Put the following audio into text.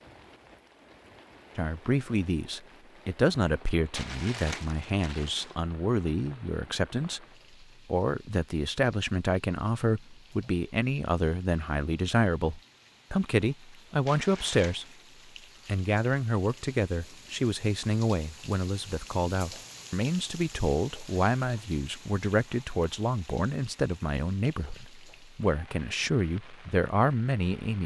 Briefly these. It does not appear to me that my hand is unworthy your acceptance, or that the establishment I can offer would be any other than highly desirable. Come, Kitty, I want you upstairs." And gathering her work together, she was hastening away when Elizabeth called out, "It remains to be told why my views were directed towards Longbourn instead of my own neighborhood, where I can assure you there are many amiable